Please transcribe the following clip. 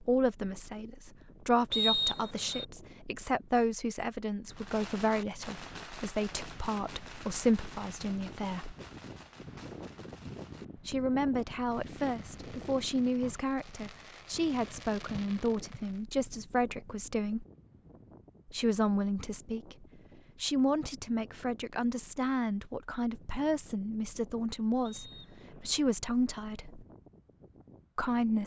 All of them as sailors, drafted off to other ships, except those whose evidence would go for very little, as they took part or sympathised in the affair. She remembered how at first, before she knew his character, she had spoken and thought of him just as Frederick was doing. She was unwilling to speak. She wanted to make Frederick understand what kind of person Mr. Thornton was, but she was tongue-tied. Kindness